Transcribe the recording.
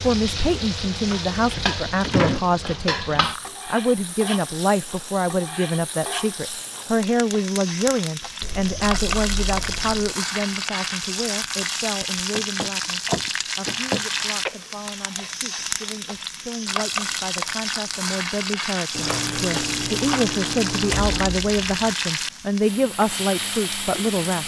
For Miss Peyton, continued the housekeeper after a pause to take breath, I would have given up life before I would have given up that secret. Her hair was luxuriant, and as it was without the powder it was then the fashion to wear, it fell in raven blackness. A few of its drops had fallen on his cheeks, giving its spilling whiteness by the contrast a more deadly character. The English are said to be out by the way of the Hudson, and they give us light fruits but little rest.